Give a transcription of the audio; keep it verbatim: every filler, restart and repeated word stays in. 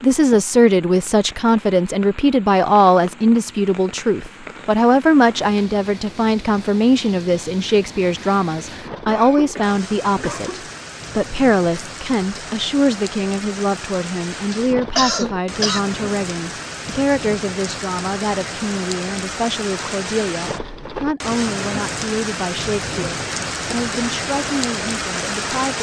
This is asserted with such confidence and repeated by all as indisputable truth. But however much I endeavored to find confirmation of this in Shakespeare's dramas, I always found the opposite. But Perillus, Kent, assures the king of his love toward him, and Lear, pacified, goes on to Regan. The characters of this drama, that of King Lear and especially of Cordelia, not only were not created by Shakespeare, but have been strikingly weakened and deprived